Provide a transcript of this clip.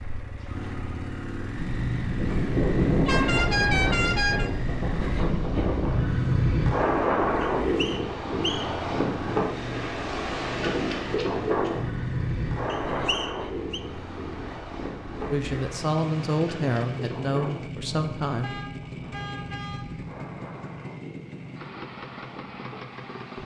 That Solomon's old harem had known for some time.